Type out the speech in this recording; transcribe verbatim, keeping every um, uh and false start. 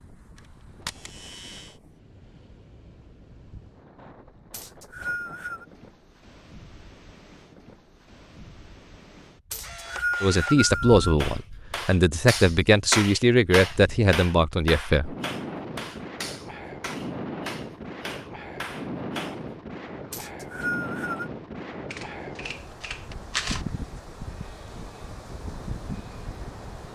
It was at least a plausible one, and the detective began to seriously regret that he had embarked on the affair.